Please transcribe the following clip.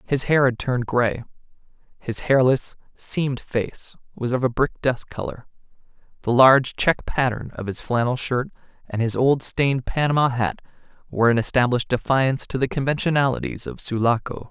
His hair had turned gray. His hairless, seamed face was of a brick dust color. The large check pattern of his flannel shirt and his old stained Panama hat were an established defiance to the conventionalities of Sulaco.